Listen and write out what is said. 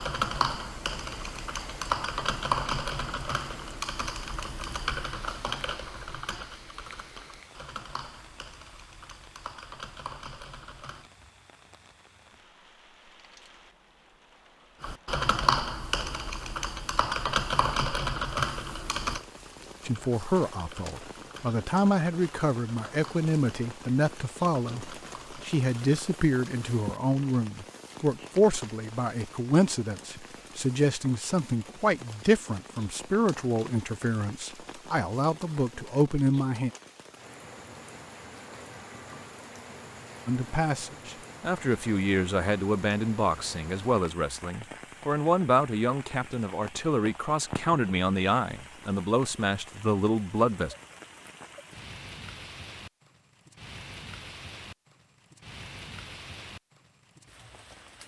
For her awful. By the time I had recovered my equanimity enough to follow, she had disappeared into her own room, worked forcibly by a coincidence suggesting something quite different from spiritual interference. I allowed the book to open in my hand. And the passage. After a few years I had to abandon boxing as well as wrestling, for in one bout a young captain of artillery cross-countered me on the eye, and the blow smashed the little blood vessel.